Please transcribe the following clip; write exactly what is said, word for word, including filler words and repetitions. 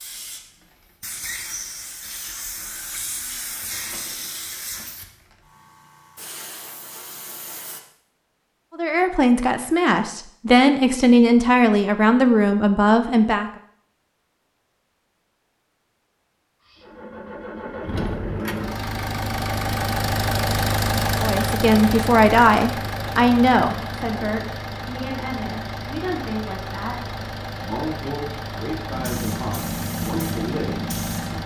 Well, their airplanes got smashed, then extending entirely around the room above and back. Voice again before I die. I know, said Bert. Me and Emmett, we don't think like that. Small force, great size and harm. Once to live.